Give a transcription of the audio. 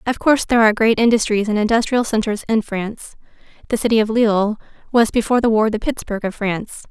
Of course, there are great industries and industrial centers in France. The city of Lille was before the war the Pittsburgh of France.